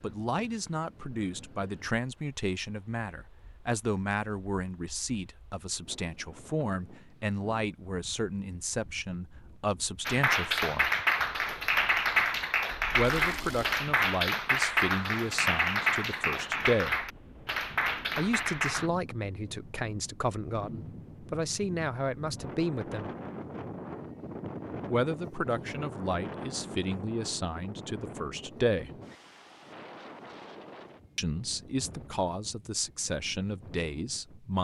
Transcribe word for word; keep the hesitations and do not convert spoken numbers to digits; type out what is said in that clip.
But light is not produced by the transmutation of matter, as though matter were in receipt of a substantial form and light were a certain inception of substantial form. Whether the production of light is fittingly assigned to the first day. I used to dislike men who took canes to Covent Garden, but I see now how it must have been with them. Whether the production of light is fittingly assigned to the first day. Is the cause of the succession of days, months,